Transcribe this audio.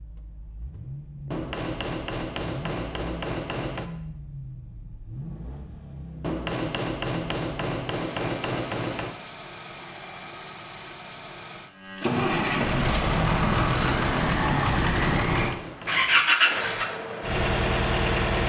(no speech)